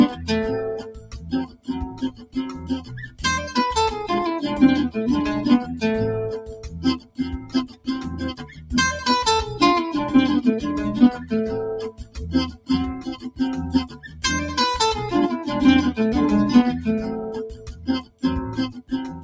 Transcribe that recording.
(no speech)